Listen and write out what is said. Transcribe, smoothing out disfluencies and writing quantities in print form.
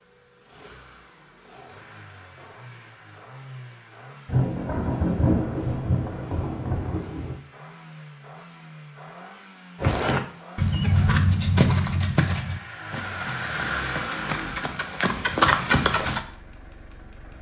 (no speech)